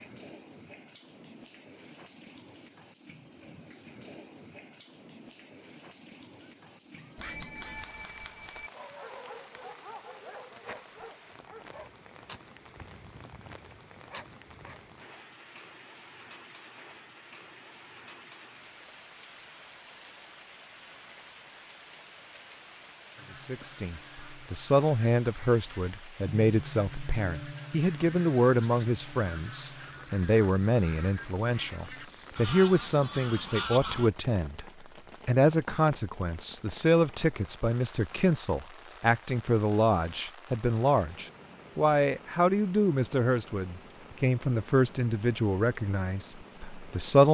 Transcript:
On the 16th, the subtle hand of Hurstwood had made itself apparent. He had given the word among his friends, and they were many and influential, that here was something which they ought to attend, and as a consequence the sale of tickets by Mr. Kinsale, acting for the lodge, had been large. "Why, how do you do, Mr. Hurstwood?" came from the first individual recognized. The subtle